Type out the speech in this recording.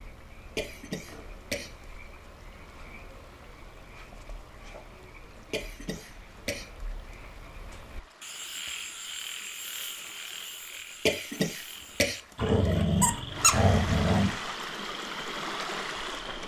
(no speech)